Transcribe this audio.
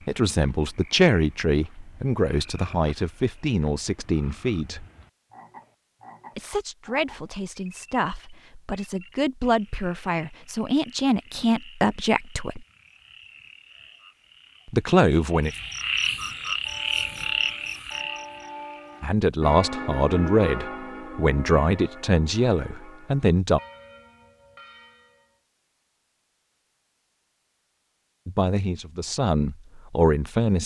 It resembles the cherry tree and grows to the height of 15 or 16 feet. It's such dreadful tasting stuff, but it's a good blood purifier, so Aunt Janet can't object to it. The clove, when it and at last hard and red. When dried it turns yellow and then dark by the heat of the sun, or in furnace